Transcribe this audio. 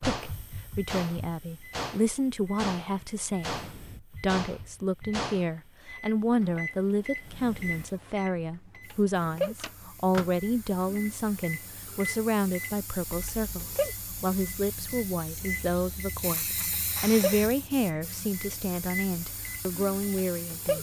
Quick, returned the abbé. Listen to what I have to say. Dantes looked in fear and wonder at the livid countenance of Faria, whose eyes, already dull and sunken, were surrounded by purple circles, while his lips were white as those of a corpse, and his very hair seemed to stand on end, for growing weary of them.